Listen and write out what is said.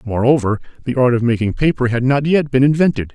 Moreover, the art of making paper had not yet been invented.